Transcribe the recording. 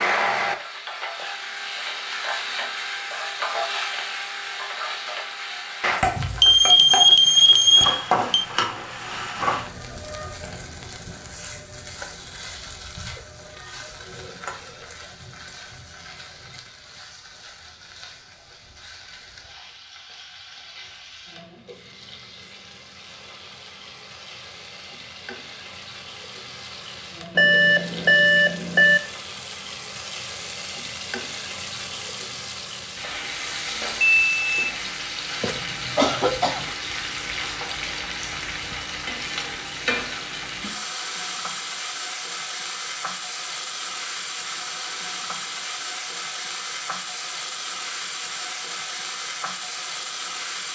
(no speech)